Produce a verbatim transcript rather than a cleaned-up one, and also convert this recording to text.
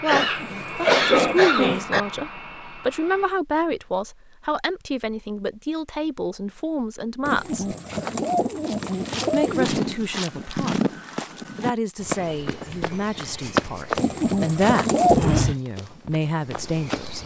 Well, that's the school years, Roger. But remember how bare it was, how empty of anything but deal tables and forms and maths. Make restitution of a part. That is to say, His Majesty's part. And that, Monseigneur, may have its dangers.